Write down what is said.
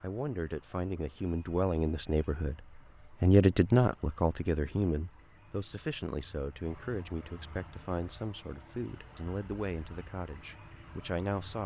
I wondered at finding a human dwelling in this neighborhood, and yet it did not look altogether human, though sufficiently so to encourage me to expect to find some sort of food, and led the way into the cottage, which I now saw